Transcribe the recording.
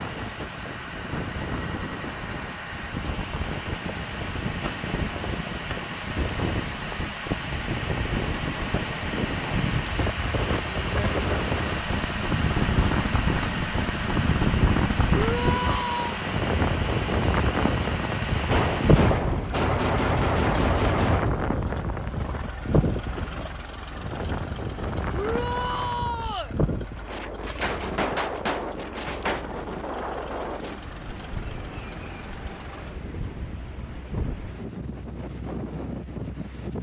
(no speech)